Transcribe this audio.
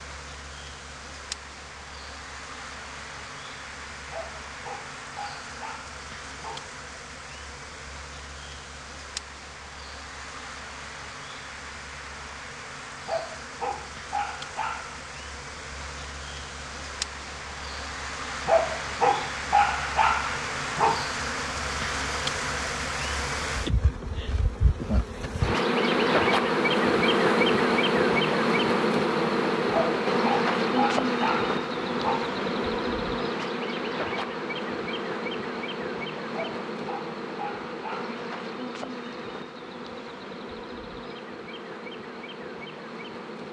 (no speech)